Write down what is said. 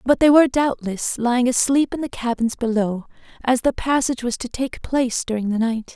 but they were doubtless lying asleep in the cabins below, as the passage was to take place during the night.